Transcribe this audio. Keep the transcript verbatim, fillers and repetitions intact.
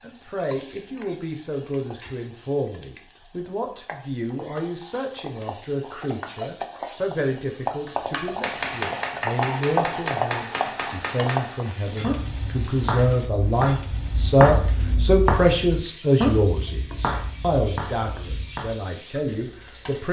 Pray, if you will be so good as to inform me, with what view are you searching after a creature so very difficult to be met with? A mortal has descended from heaven to preserve a life, sir, so precious as yours is. I'll doubtless, when I tell you, the